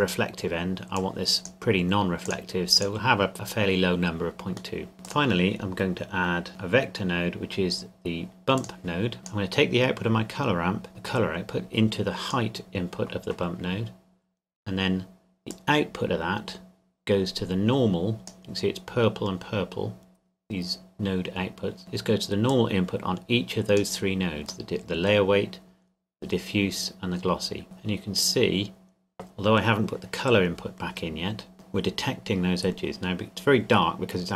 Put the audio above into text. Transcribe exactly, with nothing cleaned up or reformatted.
reflective end, I want this pretty non-reflective, so we'll have a, a fairly low number of zero point two. Finally, I'm going to add a vector node, which is the bump node. I'm going to take the output of my color ramp, the color output, into the height input of the bump node, and then the output of that goes to the normal. You can see it's purple and purple, these node outputs. This goes to the normal input on each of those three nodes, the, the layer weight, the diffuse and the glossy. And you can see, although I haven't put the color input back in yet, we're detecting those edges. Now it's very dark because it's